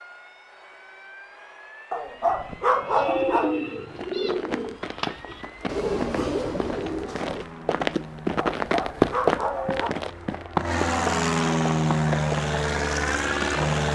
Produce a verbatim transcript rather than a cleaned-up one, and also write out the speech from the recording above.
(no speech)